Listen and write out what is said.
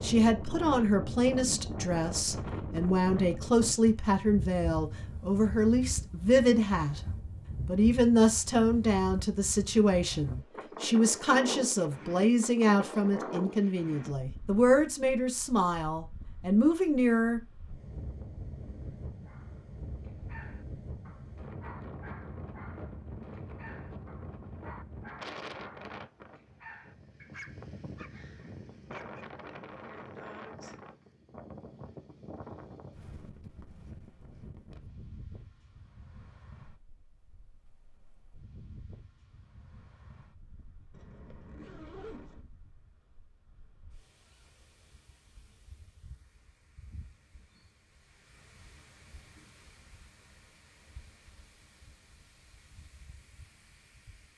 She had put on her plainest dress and wound a closely patterned veil over her least vivid hat. But even thus toned down to the situation, she was conscious of blazing out from it inconveniently. The words made her smile, and moving nearer,